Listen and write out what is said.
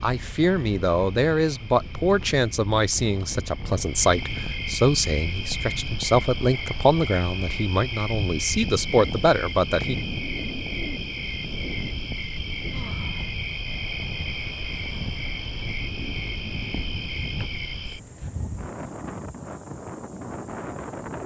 I fear me, though, there is but poor chance of my seeing such a pleasant sight." So saying, he stretched himself at length upon the ground, that he might not only see the sport the better, but that he